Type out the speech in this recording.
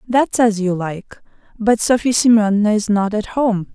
That's as you like, but Sophie Simeonne is not at home.